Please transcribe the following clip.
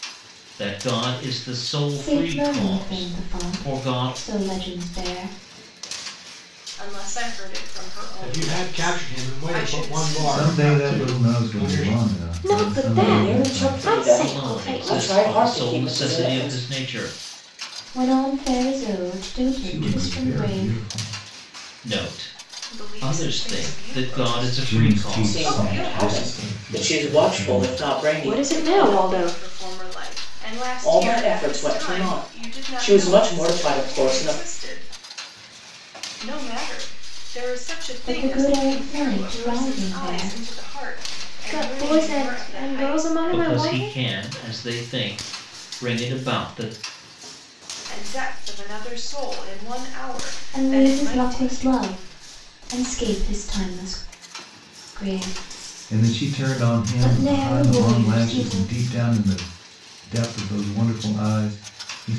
that God is the sole free cause, for God. So legends bear. Unless I heard it from her own. If you had captured him and waited for one bar. Someday that little nose will be long enough. No, but that's the sole necessity of this nature. When on fair is owed, do take twist from grave. Note. Others think that God is a free cause. That she is watchful, if not brainy. What is it now, Waldo? All my efforts went for naught. She was much mortified, of course, no matter. There is such a thing as the person's eyes into the heart. Got boys and girls among my wife? Because he can, as they think, bring it about that and depth of another soul in 1 hour. And leave his luckless love, and escape his timeless grave. And then she turned on him behind the long lashes and deep down in the depth of those wonderful eyes.